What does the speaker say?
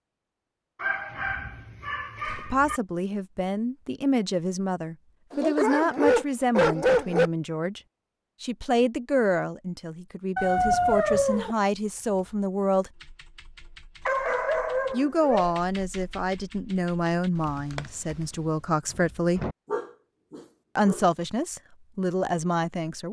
Could possibly have been the image of his mother, for there was not much resemblance between him and George. She played the girl until he could rebuild his fortress and hide his soul from the world. "You go on as if I didn't know my own mind," said Mr. Wilcox fretfully. "Unselfishness, little as my thanks are